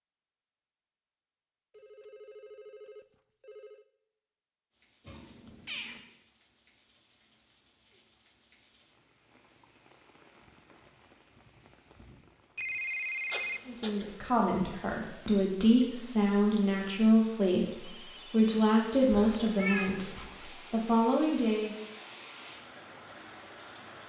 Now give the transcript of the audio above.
Common to her, to a deep, sound, natural sleep, which lasted most of the night. The following day,